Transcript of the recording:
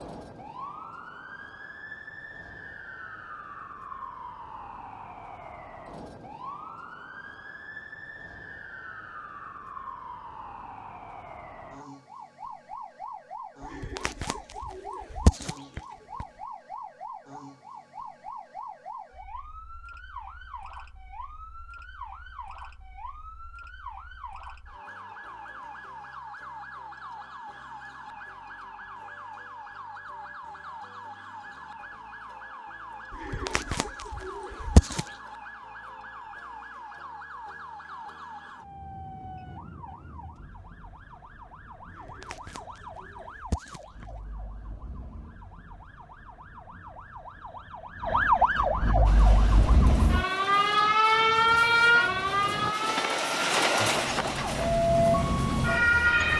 (no speech)